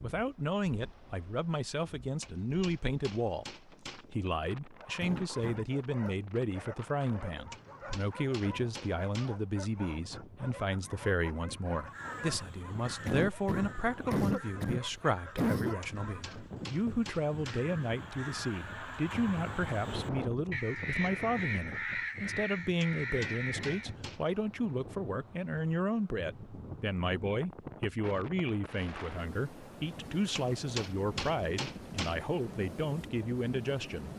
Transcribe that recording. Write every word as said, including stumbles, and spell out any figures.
Without knowing it, I rubbed myself against a newly painted wall. He lied, ashamed to say that he had been made ready for the frying pan. Pinocchio reaches the island of the busy bees and finds the fairy once more. This idea must therefore, in a practical point of view, be ascribed to every rational being. You who travel day and night through the sea, did you not perhaps meet a little boat with my father in it? Instead of being a beggar in the streets, why don't you look for work and earn your own bread? Then, my boy, if you are really faint with hunger, eat two slices of your pride, and I hope they don't give you indigestion.